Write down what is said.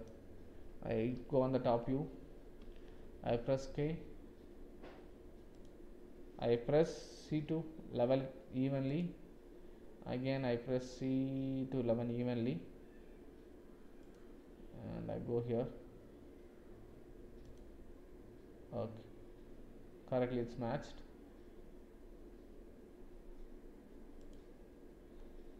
I go on the top view, I press K, I press C to level evenly, again I press C to level evenly, and I go here. Okay, correctly it's matched.